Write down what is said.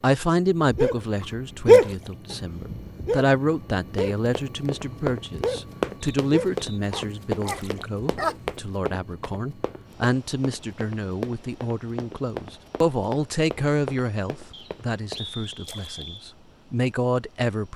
I find in my book of letters, 20th of December, that I wrote that day a letter to Mr. Burgess, to deliver to Messrs. Biddulph & Co., to Lord Abercorn, and to Mr. Durnow with the order enclosed. Above all, take care of your health. That is the first of blessings. May God ever